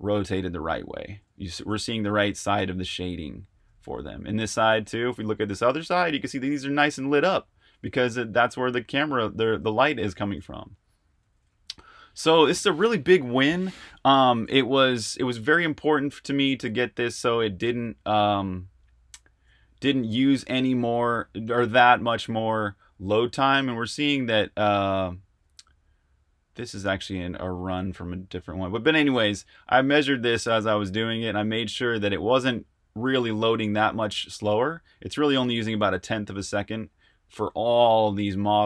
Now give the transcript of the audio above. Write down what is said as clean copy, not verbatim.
rotated the right way. We're seeing the right side of the shading for them. And this side too, if we look at this other side, you can see these are nice and lit up because that's where the camera, the light is coming from. So this is a really big win. It was very important to me to get this so it didn't use any more or that much more load time. And we're seeing that this is actually a run from a different one. But anyways, I measured this as I was doing it, and I made sure that it wasn't really loading that much slower. It's really only using about 1/10 of a second for all these models.